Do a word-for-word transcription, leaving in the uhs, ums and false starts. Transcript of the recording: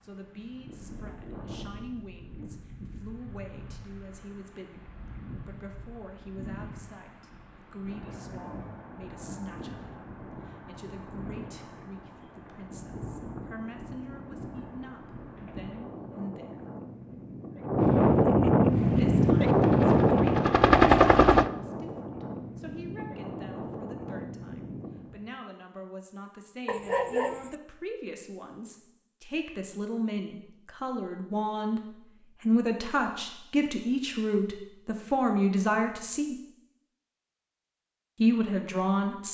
So the bee spread shining wings and flew away to do as he was bidden, but before he was out of sight a greedy swallow made a snatch of him, and to the great grief of the princess her messenger was eaten up then and there. This time Sir Greenbacks was different, so he reckoned them for the third time, but now the number was not the same as either of the previous ones. "Take this little many coloured wand, and with a touch give to each root the form you desire to see." He would have drawn